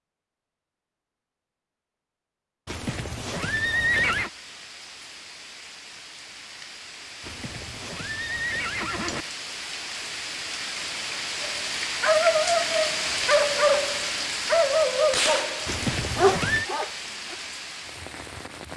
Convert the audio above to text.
(no speech)